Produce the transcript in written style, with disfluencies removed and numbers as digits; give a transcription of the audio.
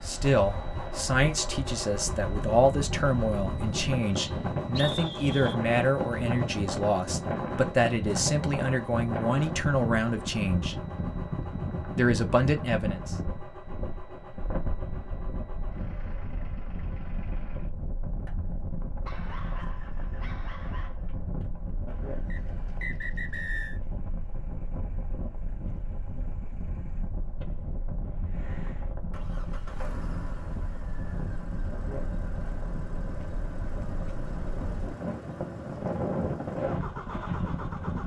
Still, science teaches us that with all this turmoil and change, nothing either of matter or energy is lost, but that it is simply undergoing one eternal round of change. There is abundant evidence.